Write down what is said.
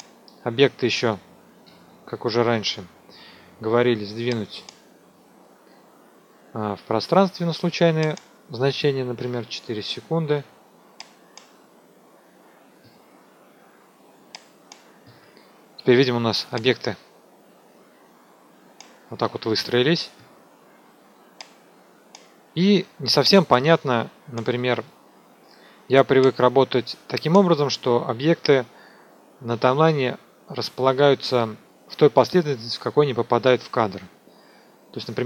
объекты еще, как уже раньше говорили, сдвинуть в пространстве на случайные значения, например, 4 секунды. Теперь видим, у нас объекты вот так вот выстроились. И не совсем понятно, например, я привык работать таким образом, что объекты на таймлайне располагаются в той последовательности, в какой они попадают в кадр. То есть, например,